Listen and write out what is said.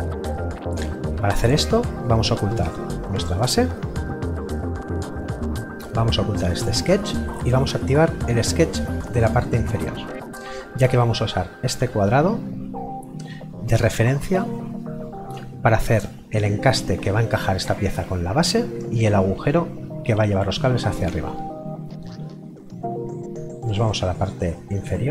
Para hacer esto vamos a ocultar nuestra base, vamos a ocultar este sketch y vamos a activar el sketch de la parte inferior, ya que vamos a usar este cuadrado de referencia para hacer el encaste que va a encajar esta pieza con la base y el agujero que va a llevar los cables hacia arriba. Nos vamos a la parte inferior.